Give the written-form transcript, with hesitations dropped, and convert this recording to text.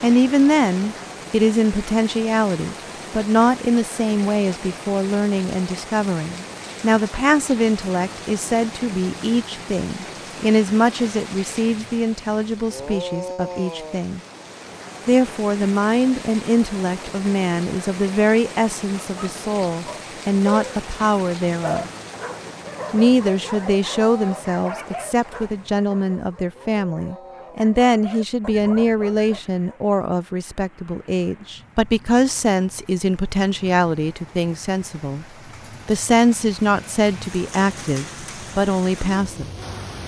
And even then, it is in potentiality, but not in the same way as before learning and discovering. Now the passive intellect is said to be each thing, inasmuch as it receives the intelligible species of each thing. Therefore the mind and intellect of man is of the very essence of the soul, and not a power thereof. Neither should they show themselves except with a gentleman of their family, and then he should be a near relation or of respectable age. But because sense is in potentiality to things sensible, the sense is not said to be active, but only passive.